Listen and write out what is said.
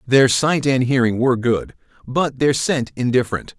Their sight and hearing were good, but their scent indifferent.